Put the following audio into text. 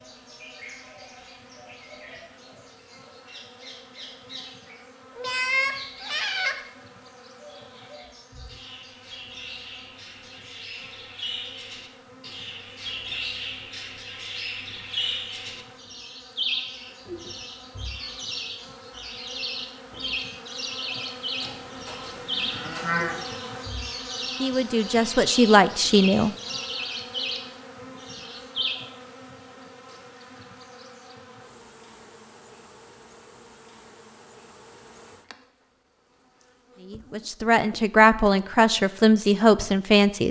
He would do just what she liked, she knew. Which threatened to grapple and crush her flimsy hopes and fancies.